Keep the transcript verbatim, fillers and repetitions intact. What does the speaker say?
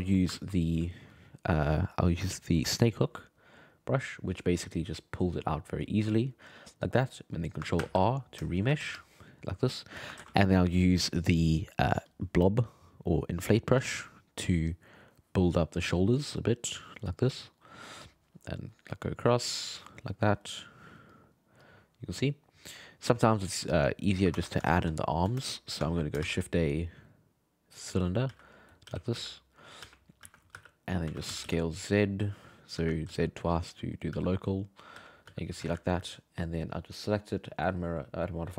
use the uh, I'll use the snake hook brush, which basically just pulls it out very easily, like that. And then Control R to remesh, like this. And then I'll use the uh, blob or inflate brush to build up the shoulders a bit, like this. And like go across, like that. You can see. Sometimes it's uh, easier just to add in the arms, so I'm going to go Shift A cylinder, like this. And then just scale Z, so Z twice to do the local. And you can see like that. And then I'll just select it, add mirror, add modifier.